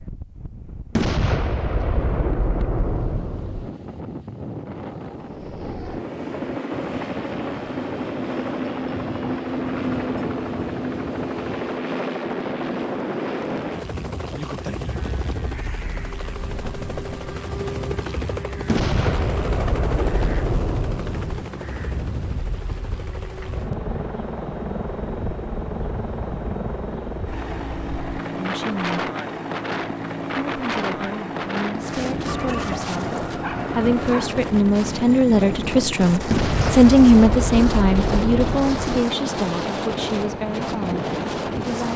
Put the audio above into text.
Yucatán. Having first written a most tender letter to Tristram, sending him at the same time a beautiful and sagacious dog of which she was very fond, desired